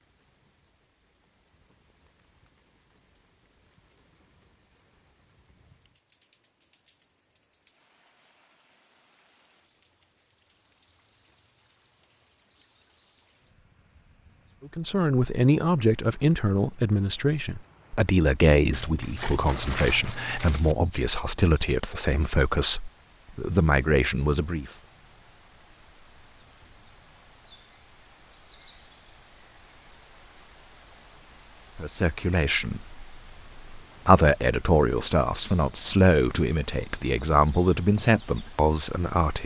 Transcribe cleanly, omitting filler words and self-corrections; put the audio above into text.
Concern with any object of internal administration. Adela gazed with equal concentration and more obvious hostility at the same focus. The migration was a brief. Her circulation. Other editorial staffs were not slow to imitate the example that had been set them. Was an artist.